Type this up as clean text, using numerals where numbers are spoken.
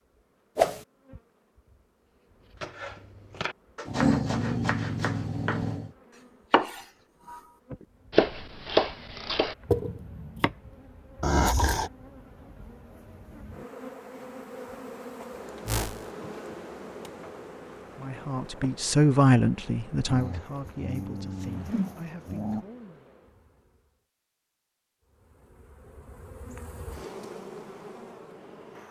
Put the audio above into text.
My heart beat so violently that I was hardly able to think. I have been called.